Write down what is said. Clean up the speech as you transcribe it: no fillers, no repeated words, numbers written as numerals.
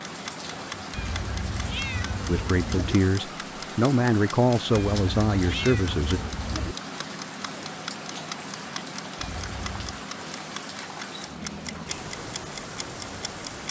With grateful tears, no man recalls so well as I your services.